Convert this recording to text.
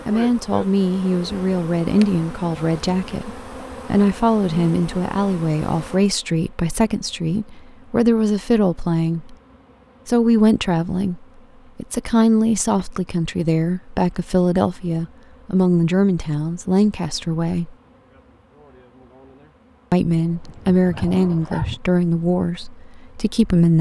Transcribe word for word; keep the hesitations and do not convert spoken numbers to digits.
A man told me he was a real Red Indian called Red Jacket, and I followed him into an alleyway off Race Street by second Street, where there was a fiddle playing. So we went traveling. It's a kindly, softly country there, back of Philadelphia, among the German towns, Lancaster way. White men, American and English, during the wars, to keep 'em in